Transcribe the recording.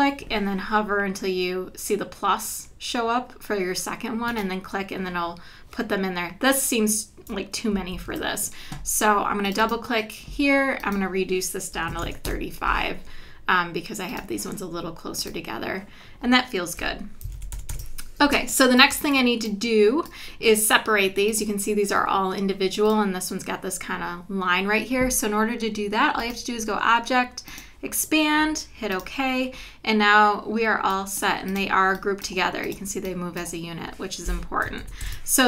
click and then hover until you see the plus show up for your second one, and then click, and then I'll put them in there. This seems like too many for this. So I'm going to double click here. I'm going to reduce this down to like 35 because I have these ones a little closer together, and that feels good. Okay, so the next thing I need to do is separate these. You can see these are all individual, and this one's got this kind of line right here. So in order to do that, all you have to do is go Object, Expand, hit OK, and now we are all set, and they are grouped together. You can see they move as a unit, which is important. So